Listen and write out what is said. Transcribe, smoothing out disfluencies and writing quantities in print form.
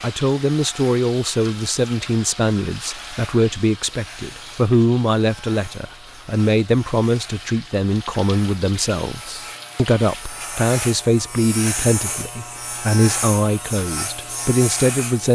I told them the story also of the 17 Spaniards that were to be expected, for whom I left a letter, and made them promise to treat them in common with themselves. He got up, found his face bleeding plentifully, and his eye closed, but instead of